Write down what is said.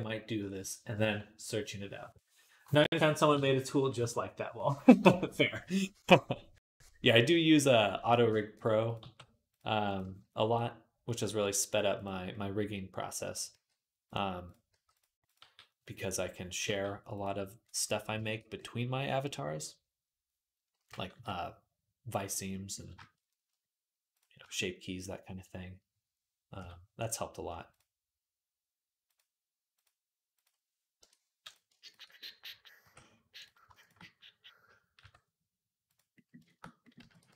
might do this, and then searching it out. Now I found someone made a tool just like that. Well, fair. Yeah, I do use AutoRig Pro a lot, which has really sped up my rigging process because I can share a lot of stuff I make between my avatars, like vice seams and shape keys, that kind of thing. That's helped a lot.